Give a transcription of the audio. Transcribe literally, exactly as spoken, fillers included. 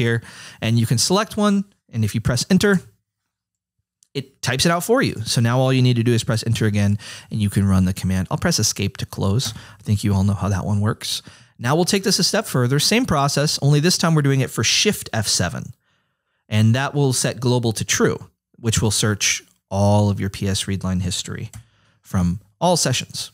here, and you can select one. And if you press enter, it types it out for you. So now all you need to do is press enter again, and you can run the command. I'll press escape to close. I think you all know how that one works. Now we'll take this a step further. Same process, only this time we're doing it for Shift F seven. And that will set global to true, which will search all of your P S readline history from all sessions.